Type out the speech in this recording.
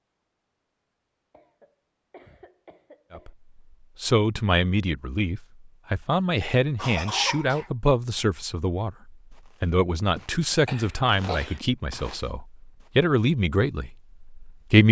So, to my immediate relief, I found my head and hands shoot out above the surface of the water, and though it was not 2 seconds of time that I could keep myself so, yet it relieved me greatly, gave me